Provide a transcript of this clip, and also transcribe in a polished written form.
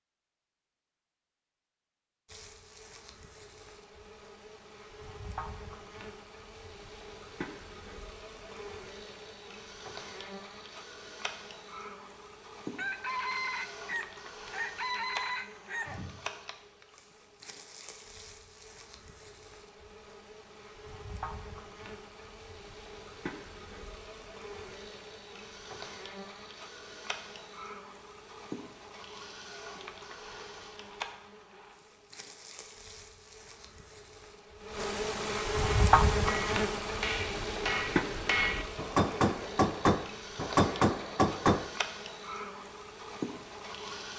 (no speech)